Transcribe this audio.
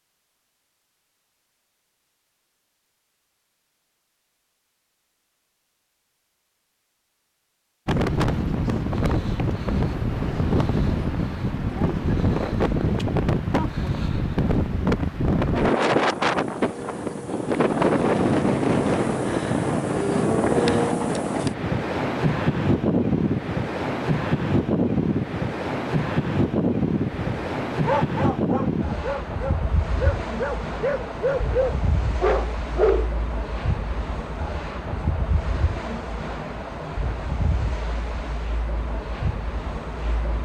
(no speech)